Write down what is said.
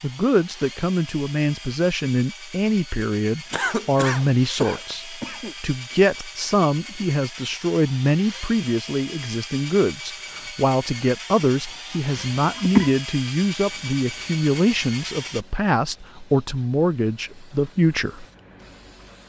The goods that come into a man's possession in any period are of many sorts. To get some, he has destroyed many previously existing goods, while to get others, he has not needed to use up the accumulations of the past or to mortgage the future.